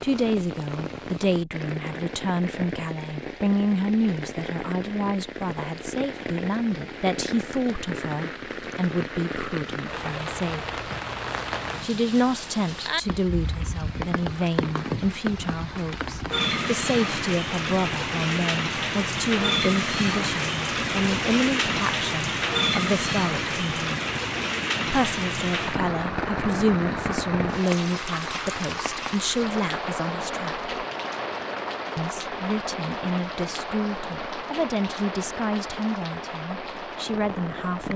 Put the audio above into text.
2 days ago, the Daydream had returned from Calais, bringing her news that her idolized brother had safely landed, that he thought of her and would be prudent for her sake. She did not attempt to delude herself with any vain and futile hopes. The safety of her brother Rene was to have been conditioned on the imminent capture of the Scarlet Pimpernel. Percival sailed for Calais, I presume for some lonely part of the coast, and Chauvelin was on his track. Written in a distorted, evidently disguised handwriting, she read them half